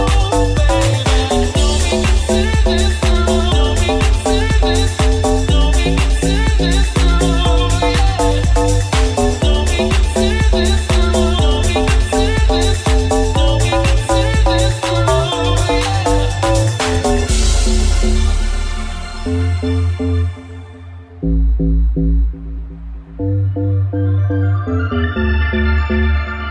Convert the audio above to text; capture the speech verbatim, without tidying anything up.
(no speech)